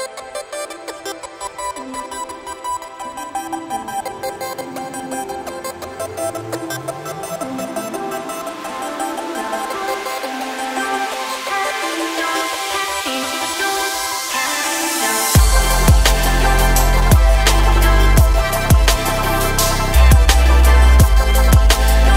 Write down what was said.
(no speech)